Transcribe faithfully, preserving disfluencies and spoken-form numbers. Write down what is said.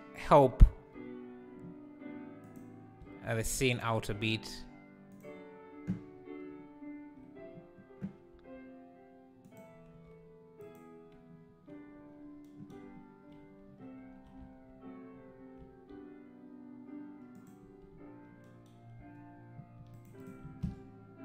help uh, the scene out a bit.